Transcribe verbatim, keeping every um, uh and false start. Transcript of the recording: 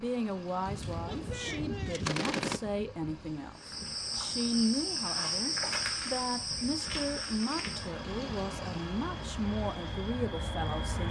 Being a wise wife, she did not say anything else. She knew, however, that Mister Mock Turtle was a much more agreeable fellow since